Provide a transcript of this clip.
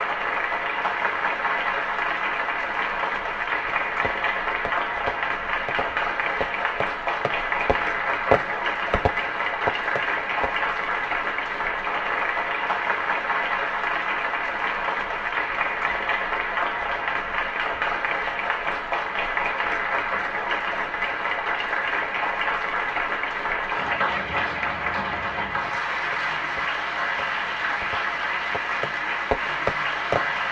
(no speech)